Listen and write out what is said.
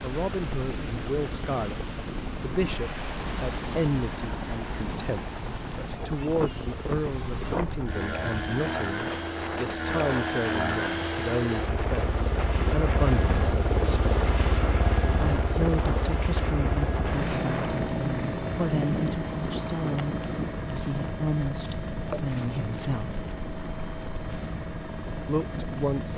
Robin Hood and Will Scarlet, the bishop had enmity and contempt, but towards the Earls of Huntingdon and Nottingham this time-serving man could only profess an abundance of respect. And so did Sir Tristram and Sir Percivale, for then he took such sorrow that he had almost slain himself. Looked once